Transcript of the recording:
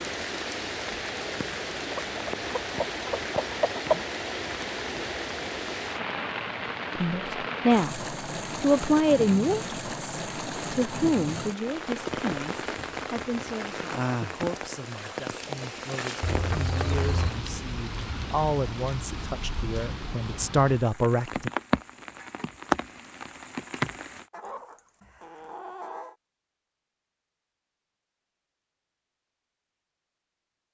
Now, to apply it in your case, to whom could your distant niece have been serviceable? The corpse of my destiny floated for years in the sea. All at once it touched the earth, and it started up erect.